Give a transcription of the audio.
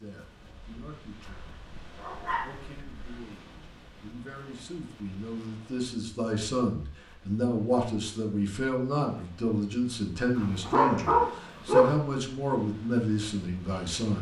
Your and very sooth we know that this is thy Son, and thou wottest that we fail not of diligence in tending a stranger, so how much more with medicining thy Son?